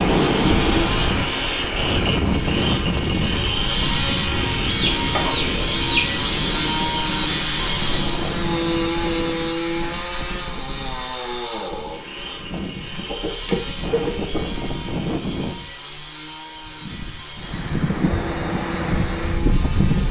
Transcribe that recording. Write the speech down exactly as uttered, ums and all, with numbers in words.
(no speech)